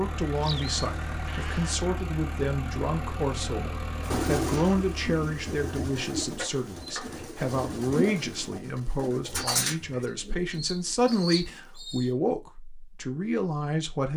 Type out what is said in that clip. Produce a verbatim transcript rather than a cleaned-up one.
worked along beside them, have consorted with them drunk or sober, have grown to cherish their delicious absurdities, have outrageously imposed on each other's patience, and suddenly we awoke to realize what